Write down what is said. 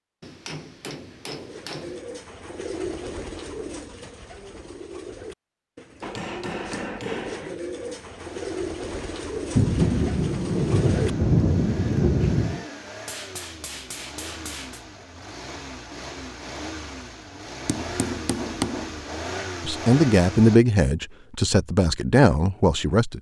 And the gap in the big hedge to set the basket down while she rested.